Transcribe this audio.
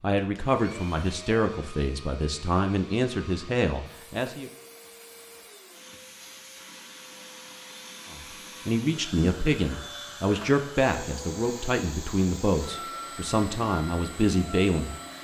I had recovered from my hysterical phase by this time and answered his hail as he reached me a piggin. I was jerked back as the rope tightened between the boats. For some time I was busy bailing.